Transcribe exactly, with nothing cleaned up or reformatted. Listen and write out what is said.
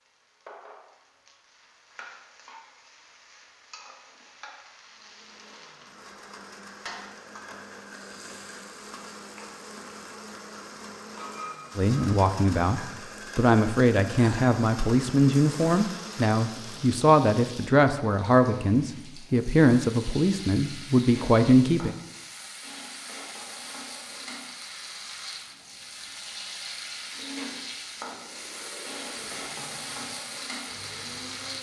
And walking about, but I'm afraid I can't have my policeman's uniform. Now, you saw that if the dress were a harlequin's, the appearance of a policeman would be quite in keeping.